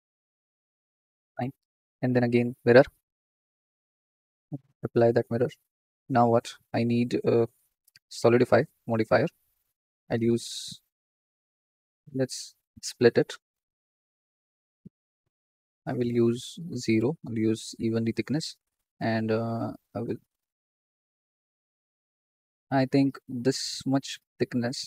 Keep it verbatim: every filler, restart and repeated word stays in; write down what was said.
Fine. And then again mirror, apply that mirror. Now what I need, uh, solidify modifier. I'll use, let's split it. I will use zero. I'll use evenly thickness, and uh, I will I think this much thickness